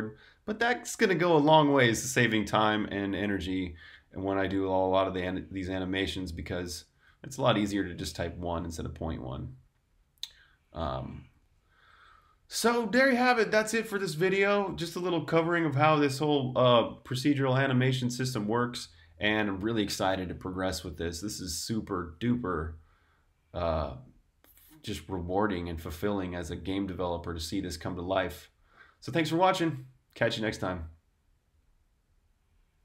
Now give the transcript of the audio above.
but that's going to go a long ways to saving time and energy and when I do a lot of these animations, because it's a lot easier to just type 1 instead of 0.1. So there you have it. That's it for this video. Just a little covering of how this whole procedural animation system works, and I'm really excited to progress with this. This is super duper just rewarding and fulfilling as a game developer to see this come to life. So thanks for watching. Catch you next time.